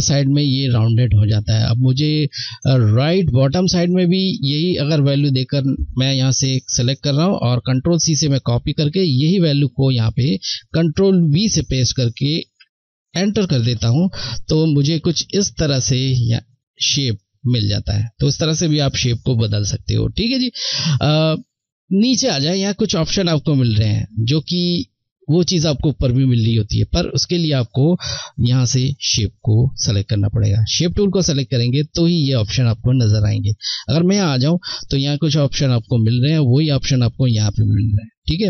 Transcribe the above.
Side में ये rounded हो जाता है। अब मुझे राइट बॉटम साइड में भी यही अगर वैल्यू देकर मैं यहाँ से सेलेक्ट कर रहा हूँ और कंट्रोल सी से मैं कॉपी करके यही वैल्यू को यहाँ पे कंट्रोल वी से पेस्ट करके एंटर कर देता हूँ, तो मुझे कुछ इस तरह से शेप मिल जाता है। तो इस तरह से भी आप शेप को बदल सकते हो। ठीक है जी। नीचे आ जाए, यहाँ कुछ ऑप्शन आपको मिल रहे हैं जो कि वो चीज़ आपको ऊपर भी मिल रही होती है, पर उसके लिए आपको यहाँ से शेप को सेलेक्ट करना पड़ेगा। शेप टूल को सेलेक्ट करेंगे तो ही ये ऑप्शन आपको नजर आएंगे। अगर मैं यहाँ आ जाऊँ तो यहाँ कुछ ऑप्शन आपको मिल रहे हैं, वही ऑप्शन आपको यहाँ पे मिल रहे हैं। ठीक है।